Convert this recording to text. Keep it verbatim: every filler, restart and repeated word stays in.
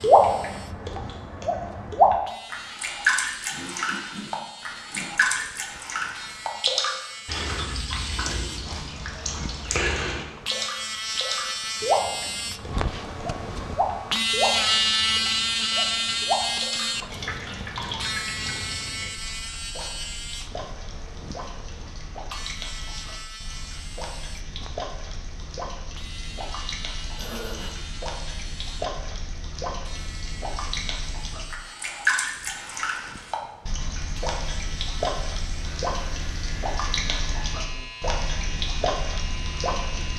(no speech)